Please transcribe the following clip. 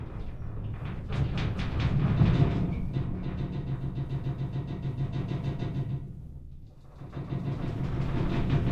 (no speech)